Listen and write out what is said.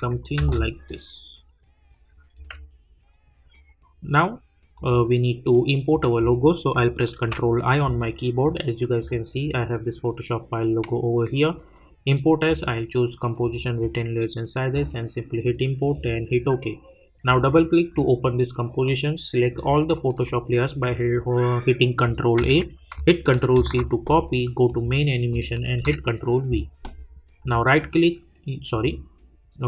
something like this. Now we need to import our logo, so I'll press Ctrl+I on my keyboard. As you guys can see, I have this Photoshop file logo over here. Import as, I'll choose composition, retain layers and sizes, and simply hit import and hit OK. Now double click to open this composition. Select all the Photoshop layers by hitting Ctrl+A, hit Ctrl+C to copy, go to main animation and hit Ctrl+V. Now